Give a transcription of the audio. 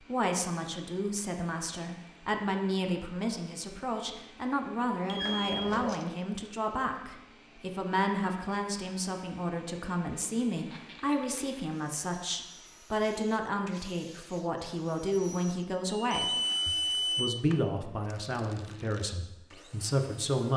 "Why so much ado?" said the master, at my nearly permitting his approach, and not rather at my allowing him to draw back. "If a man have cleansed himself in order to come and see me, I receive him as such, but I do not undertake for what he will do when he goes away." Was beat off by our silent comparison, and suffered so